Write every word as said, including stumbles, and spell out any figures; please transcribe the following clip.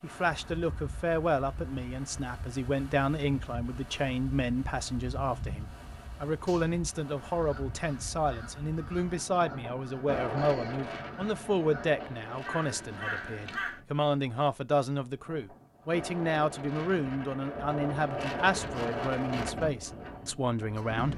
He flashed a look of farewell up at me and Snap as he went down the incline with the chained men passengers after him. I recall an instant of horrible, tense silence, and in the gloom beside me I was aware of Moa moving. On the forward deck now, Coniston had appeared, commanding half a dozen of the crew, waiting now to be marooned on an uninhabited asteroid roaming in space. Wandering around,